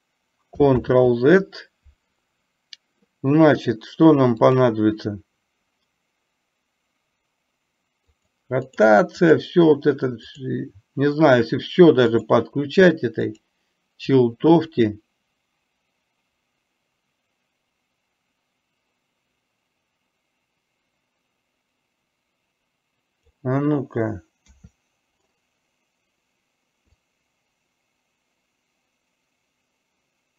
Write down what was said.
Ctrl-Z. Значит, что нам понадобится? Ротация, все вот это, не знаю, если все даже подключать этой чилтофте. А ну-ка.